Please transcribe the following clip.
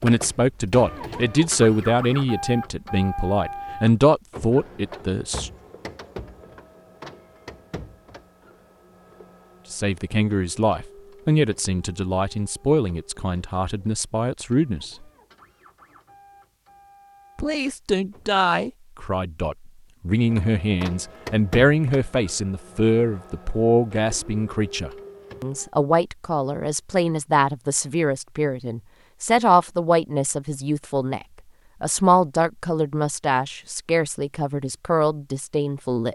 When it spoke to Dot, it did so without any attempt at being polite, and Dot thought it to save the kangaroo's life, and yet it seemed to delight in spoiling its kind-heartedness by its rudeness. "Please don't die," cried Dot, wringing her hands and burying her face in the fur of the poor gasping creature. A white collar, as plain as that of the severest Puritan, set off the whiteness of his youthful neck. A small dark-colored mustache scarcely covered his curled, disdainful lips.